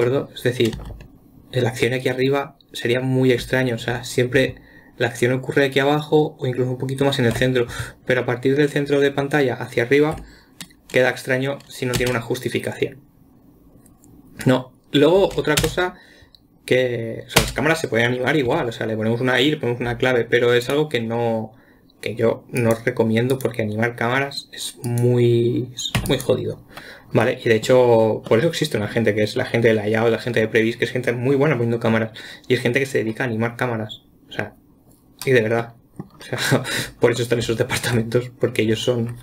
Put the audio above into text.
Es decir, la acción aquí arriba sería muy extraño, o sea, siempre la acción ocurre aquí abajo o incluso un poquito más en el centro, pero a partir del centro de pantalla hacia arriba queda extraño si no tiene una justificación. No, luego otra cosa que, o sea, las cámaras se pueden animar igual, o sea, le ponemos una I, le ponemos una clave, pero es algo que yo no recomiendo porque animar cámaras es muy jodido, ¿vale? Y de hecho, por eso existe una gente que es la gente de layout, la gente de Previs, que es gente muy buena poniendo cámaras, y es gente que se dedica a animar cámaras, o sea, y de verdad, o sea, por eso están esos departamentos, porque ellos son